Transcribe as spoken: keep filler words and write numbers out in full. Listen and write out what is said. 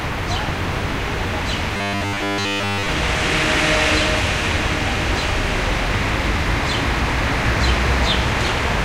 (no speech)